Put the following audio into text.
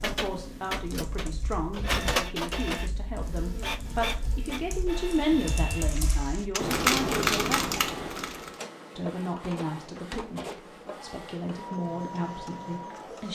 Of course, after you're pretty strong, you can take in a few just to help them. But if you're getting too many of that laying kind, your supply will go back. Over not being asked to the picnic, speculated Maud absently.